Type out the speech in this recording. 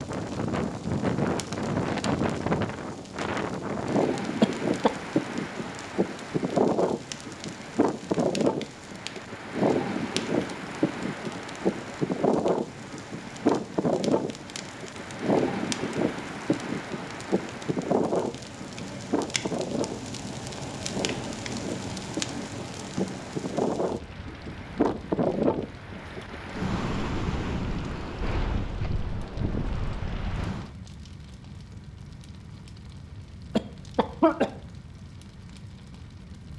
(no speech)